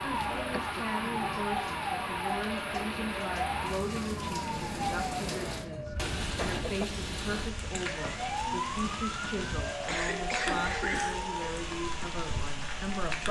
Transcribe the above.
This canyon boasts that the warm crimson blood flowed in her cheeks with a dusky richness, and her face was a perfect oval, with features chiseled, and almost glassy irregularity of outline.